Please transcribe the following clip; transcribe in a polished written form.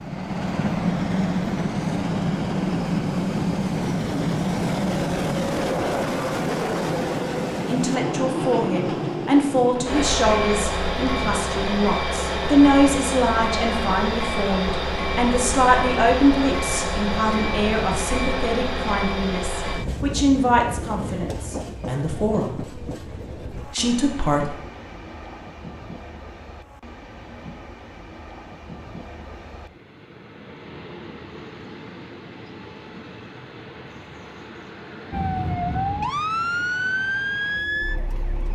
Intellectual forehead and fall to his shoulders in clustering locks. The nose is large and finely formed, and the slightly opened lips impart an air of sympathetic kindliness, which invites confidence. And the forearm. She took part